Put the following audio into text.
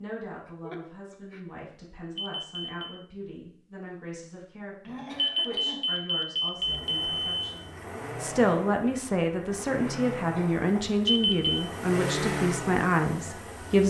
No doubt the love of husband and wife depends less on outward beauty than on graces of character, which are yours also in perfection. Still, let me say that the certainty of having your unchanging beauty, on which to feast my eyes, gives